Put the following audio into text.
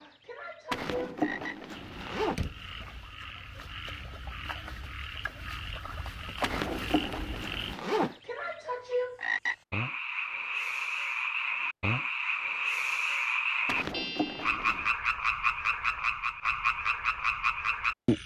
Can I touch you? Can I touch you?